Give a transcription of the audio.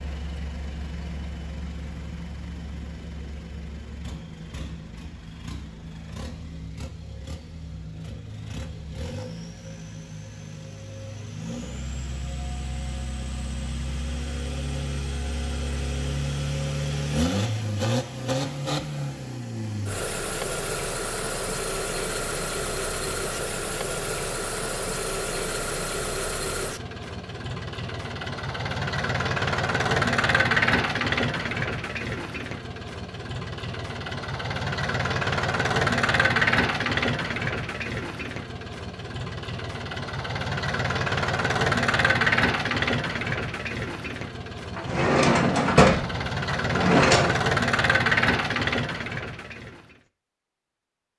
(no speech)